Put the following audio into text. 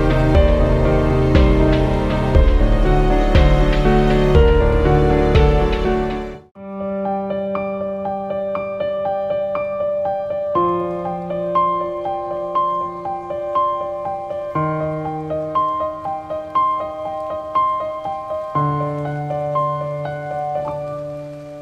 (no speech)